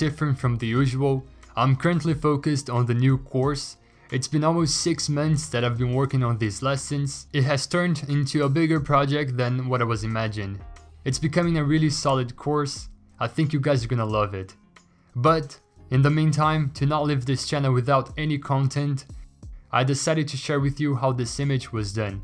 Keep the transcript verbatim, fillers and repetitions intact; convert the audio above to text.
different from the usual. I'm currently focused on the new course. It's been almost six months that I've been working on these lessons. It has turned into a bigger project than what I was imagining. It's becoming a really solid course. I think you guys are gonna love it. But in the meantime, to not leave this channel without any content, I decided to share with you how this image was done.